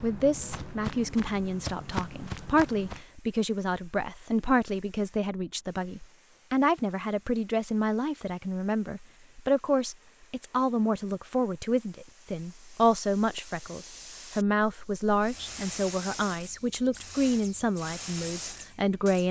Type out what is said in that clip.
With this, Matthew's companion stopped talking, partly because she was out of breath, and partly because they had reached the buggy. "And I've never had a pretty dress in my life that I can remember. But of course, it's all the more to look forward to, isn't it?" Thin, also much freckled. Her mouth was large, and so were her eyes, which looked green in some light moods and gray